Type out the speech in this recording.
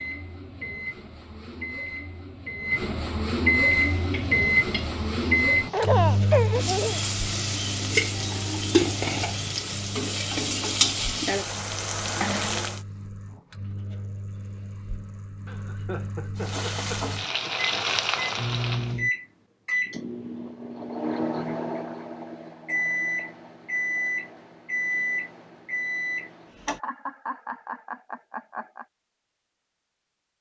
(no speech)